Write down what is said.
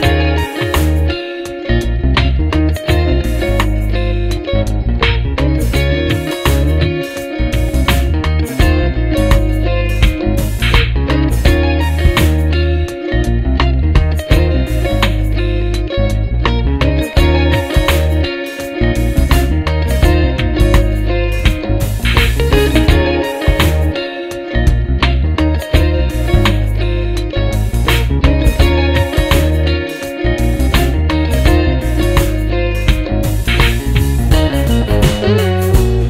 (no speech)